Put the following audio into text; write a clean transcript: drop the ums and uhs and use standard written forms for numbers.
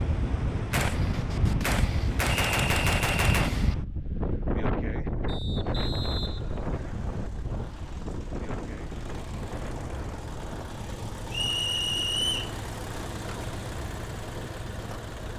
(no speech)